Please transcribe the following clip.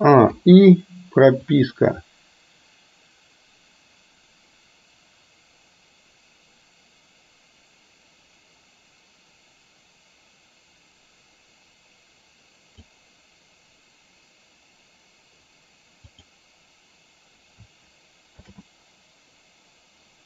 И прописка.